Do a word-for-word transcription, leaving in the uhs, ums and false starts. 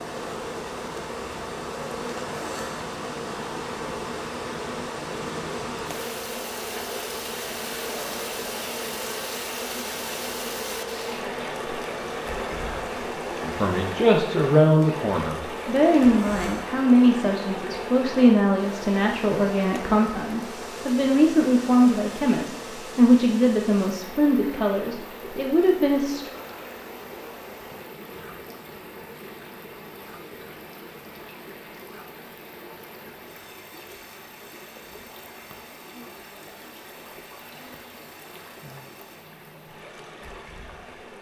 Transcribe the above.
Just around the corner. Bearing in mind how many substances closely analogous to natural organic compounds have been recently formed by chemists, and which exhibit the most splendid colors, it would have been a st-